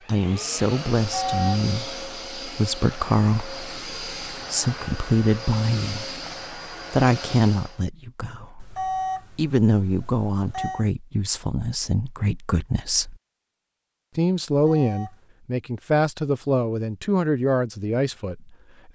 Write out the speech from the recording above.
"I am so blessed in you," whispered Carl, "so completed by you, that I cannot let you go, even though you go on to great usefulness and great goodness." Steamed slowly in, making fast to the floe within 200 yards of the ice foot,